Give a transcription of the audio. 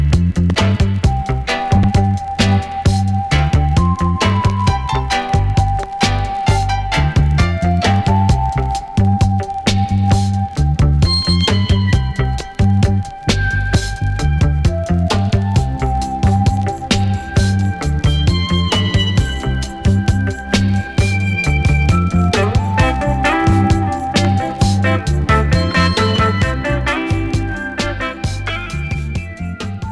(no speech)